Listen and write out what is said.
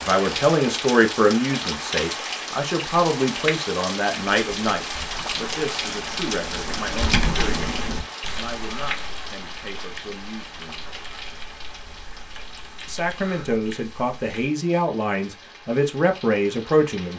If I were telling a story for amusement's sake, I should probably place it on that night of nights, but this is a true record of my own experiences, and I would not pen paper to amuse me. Sacramento's had caught the hazy outlines of its rep rays approaching them